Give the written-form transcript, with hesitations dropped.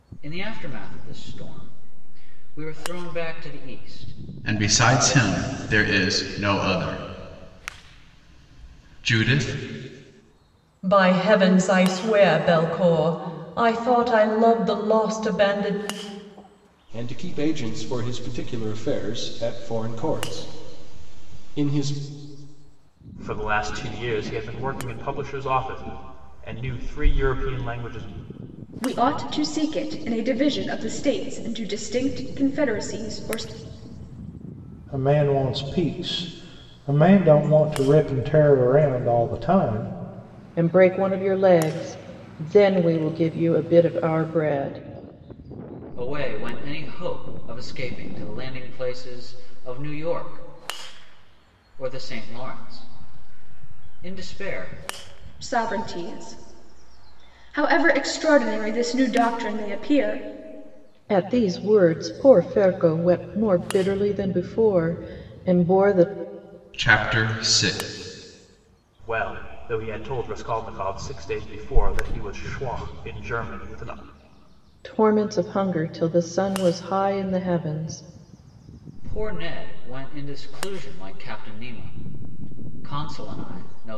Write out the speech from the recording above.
In the aftermath of this storm, we were thrown back to the east. And besides him, there is no other. Judith? By heavens, I swear, Belcour, I thought I loved the lost, abandoned... And to keep agents for his particular affairs at foreign courts. For the last 2 years, he has been working in publishers' offices and knew 3 European languages. We ought to seek it in a division of the states into distinct confederacies or... A man wants peace. A man don't want to rip and tear around all the time. And break one of your legs. Then we will give you a bit of our bread. Away went any hope of escaping to the landing places of New York or the St. Lawrence. In despair. Sovereignties. However extraordinary this new doctrine may appear. At these words, poor Ferko wept more bitterly than before, and bore the... Chapter 6. Well, though he had told Raskolnikov 6 days before that he was Schwach in Germany with an... torments of hunger till the sun was high in the heavens. Poor Ned went into seclusion like Captain Nemo. Consul and I, no